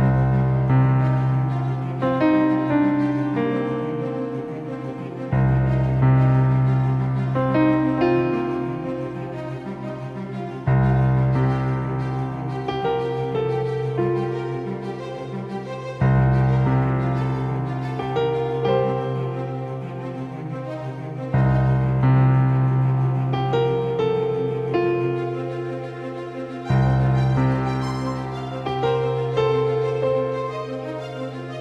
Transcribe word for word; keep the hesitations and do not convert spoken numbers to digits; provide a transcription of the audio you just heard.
(no speech)